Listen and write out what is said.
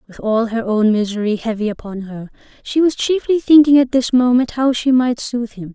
With all her own misery heavy upon her, she was chiefly thinking at this moment how she might soothe him.